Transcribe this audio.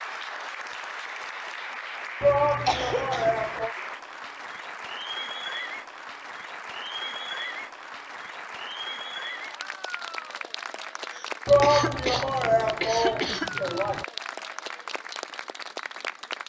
(no speech)